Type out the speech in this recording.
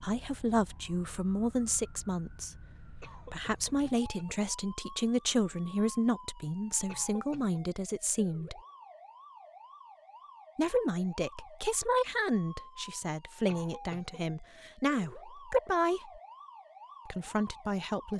I have loved you for more than 6 months. Perhaps my late interest in teaching the children here has not been so single-minded as it seemed. Never mind, Dick. Kiss my hand, she said, flinging it down to him. Now, goodbye. Confronted by a helpless